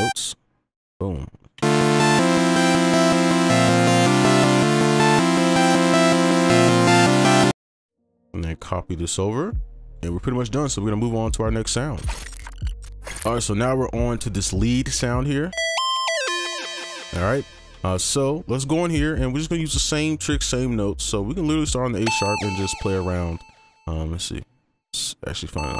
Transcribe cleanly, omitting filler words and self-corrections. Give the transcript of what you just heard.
notes. Boom. And then copy this over, and we're pretty much done. So we're gonna move on to our next sound. All right, so now we're on to this lead sound here. All right, so let's go in here, and we're just gonna use the same trick, same notes. So we can literally start on the A sharp and just play around. Let's see. Let's actually find an